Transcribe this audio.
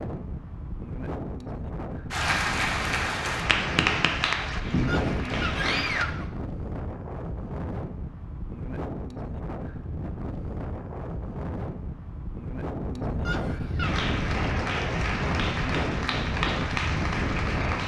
(no speech)